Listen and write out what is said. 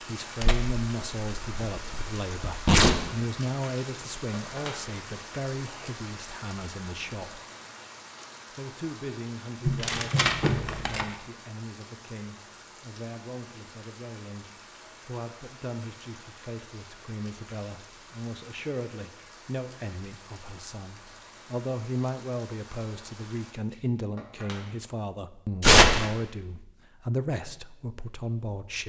His frame and muscles developed with labor, and he was now able to swing all save the very heaviest hammers in the shop. They were too busy in hunting down the enemies of the king, as they had wrongfully said of Roland, who had but done his duty faithfully to Queen Isabella, and was assuredly no enemy of her son, although he might well be opposed to the weak and indolent king his father. Nor ado, and the rest were put on board ship.